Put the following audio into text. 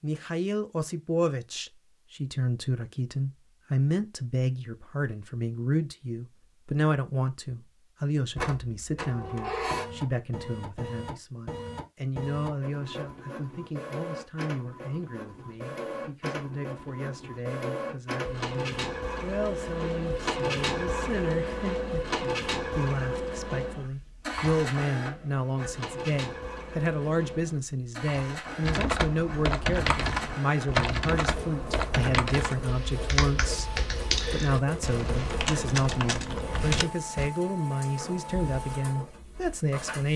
Mikhail Osipovich, she turned to Rakitin. I meant to beg your pardon for being rude to you, but now I don't want to. Alyosha, come to me, sit down here. She beckoned to him with a happy smile. And you know, Alyosha, I've been thinking all this time you were angry with me because of the day before yesterday, because I was well, so a sinner. He laughed spitefully. The old man, now long since dead, had had a large business in his day, and was also a noteworthy character, miserly and hard as flint. I had a different object once, but now that's over. This is not me. Benchika's Segel, my Sui's turned up again. That's the explanation.